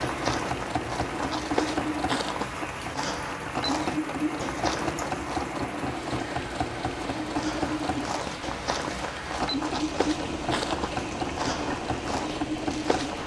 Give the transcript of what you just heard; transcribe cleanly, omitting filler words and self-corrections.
(no speech)